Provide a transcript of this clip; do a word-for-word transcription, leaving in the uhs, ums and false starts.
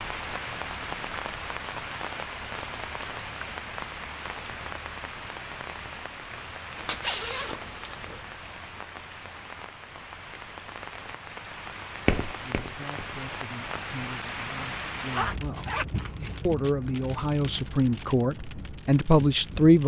Order of the Ohio Supreme Court, and to publish three